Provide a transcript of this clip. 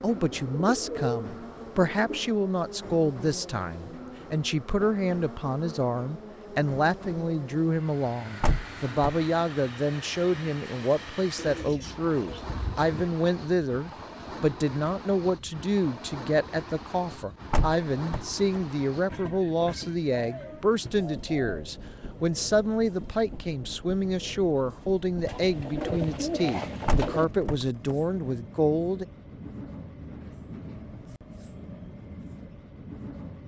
"Oh, but you must come. Perhaps she will not scold this time." And she put her hand upon his arm and laughingly drew him along. The Baba Yaga then showed him in what place that oak grew. Ivan went thither, but did not know what to do to get at the coffer. Ivan, seeing the irreparable loss of the egg, burst into tears, when suddenly the pike came swimming ashore, holding the egg between its teeth. The carpet was adorned with gold